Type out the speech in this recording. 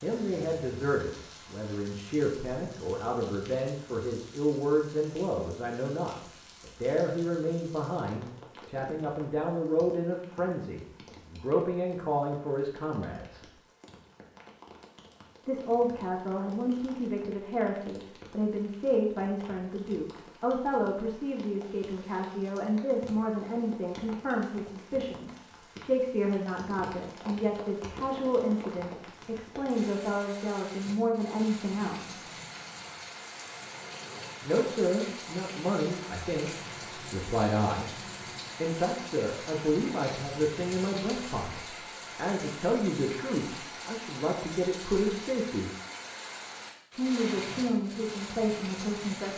Him they had deserted, whether in sheer panic or out of revenge for his ill words and blows, I know not, but there he remained behind, champing up and down the road in a frenzy, groping and calling for his comrades. This Oldcastle had once been convicted of heresy, but had been saved by his friend the Duke. Othello perceived the escaping Cassio, and this, more than anything, confirmed his suspicions. Shakespeare has not got this, and yet this casual incident explains Othello's jealousy more than anything else. No, sir, not money, I think, replied I. In fact, sir, I believe I have the thing in my breast pocket, and to tell you the truth, I should like to get it put in safety. He knew that stealing had taken place in the person's breast